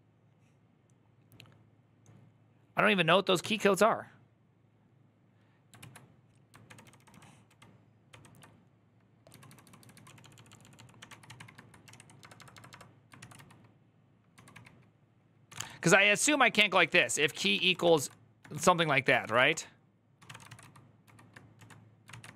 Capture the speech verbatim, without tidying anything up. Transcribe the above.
I don't even know what those key codes are. Because I assume I can't go like this. If key equals something like that, right?